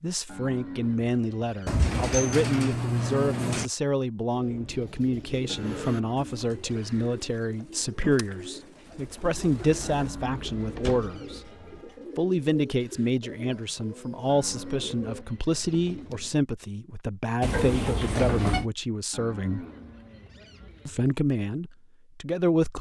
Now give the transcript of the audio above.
This frank and manly letter, although written with the reserve necessarily belonging to a communication from an officer to his military superiors, expressing dissatisfaction with orders, fully vindicates Major Anderson from all suspicion of complicity or sympathy with the bad faith of the government which he was serving. In command, together with